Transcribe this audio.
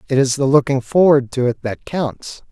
It is the looking forward to it that counts.